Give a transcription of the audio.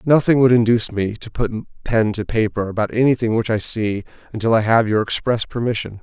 Nothing would induce me to put pen to paper about anything which I see until I have your express permission.